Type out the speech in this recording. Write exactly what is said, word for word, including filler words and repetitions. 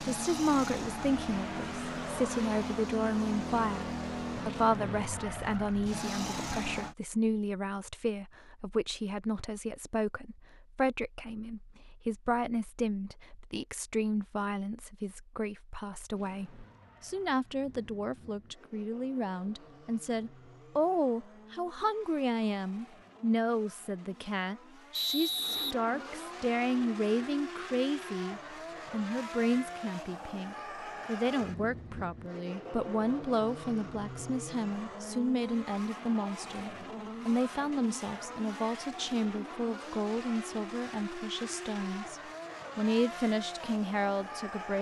Just as Margaret was thinking of this, sitting over the drawing room fire, her father restless and uneasy under the pressure of this newly aroused fear, of which he had not as yet spoken, Frederick came in. His brightness dimmed, but the extreme violence of his grief passed away. Soon after, the dwarf looked greedily round and said, "Oh, how hungry I am!" "No," said the cat. "She's stark, staring, raving crazy, and her brains can't be pink, for they don't work properly." But one blow from the blacksmith's hammer soon made an end of the monster, and they found themselves in a vaulted chamber full of gold and silver and precious stones. When he had finished, King Harold took a brave